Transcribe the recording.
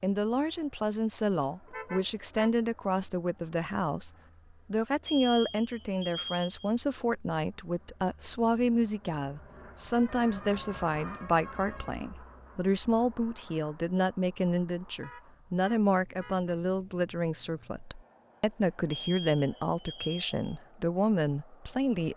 In the large and pleasant salon, which extended across the width of the house, the Ratignolles entertained their friends once a fortnight with a soirée musicale, sometimes diversified by card playing. But her small boot heel did not make an indenture, not a mark upon the little glittering circlet. Edna could hear them in altercation, the woman, plainly